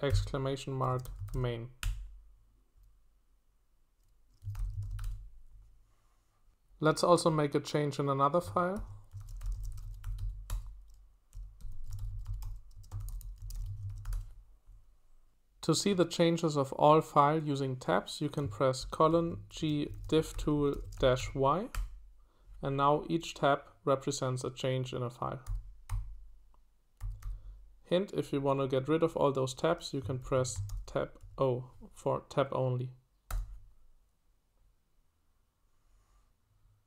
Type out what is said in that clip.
exclamation mark main. Let's also make a change in another file. To see the changes of all files using tabs, you can press :G div tool -Y, and now each tab represents a change in a file. Hint, if you want to get rid of all those tabs, you can press Tab O for tab only.